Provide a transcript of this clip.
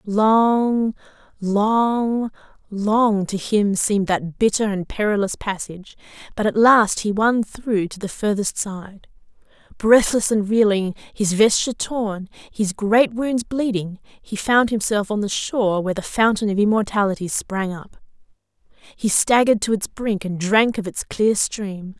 Long, long, long to him seemed that bitter and perilous passage, but at last he won through to the furthest side. Breathless and reeling, his vesture torn, his great wounds bleeding, he found himself on the shore where the fountain of immortality sprang up. He staggered to its brink and drank of its clear stream.